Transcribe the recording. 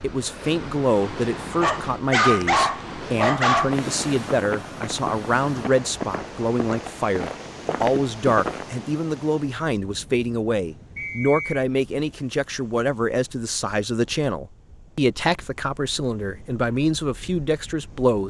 It was faint glow that at first caught my gaze, and, on turning to see it better, I saw a round red spot glowing like fire. All was dark, and even the glow behind was fading away, nor could I make any conjecture whatever as to the size of the channel. He attacked the copper cylinder, and by means of a few dexterous blows,